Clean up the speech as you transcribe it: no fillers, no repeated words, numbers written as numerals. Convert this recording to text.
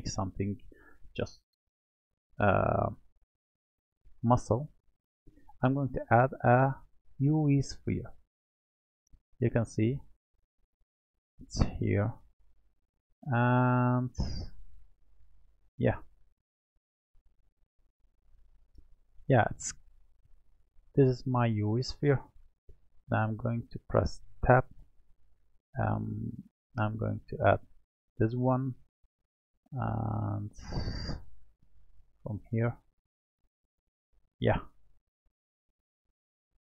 something just muscle, I'm going to add a UV sphere. You can see it's here, and yeah, this is my UV sphere. Now I'm going to press tab. I'm going to add this one, and from here, yeah,